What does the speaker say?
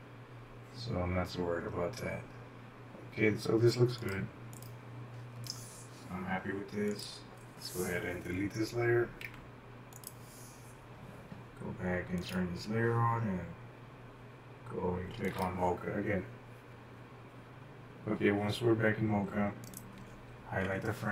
So I'm not so worried about that. Okay, so this looks good. I'm happy with this. Let's go ahead and delete this layer. Go back and turn this layer on and go and click on Mocha again. Okay, once we're back in Mocha, highlight the frame.